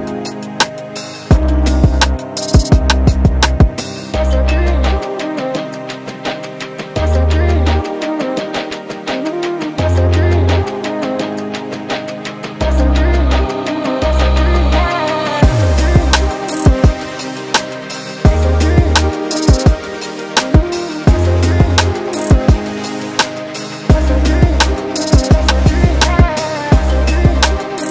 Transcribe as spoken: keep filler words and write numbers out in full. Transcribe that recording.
(no speech)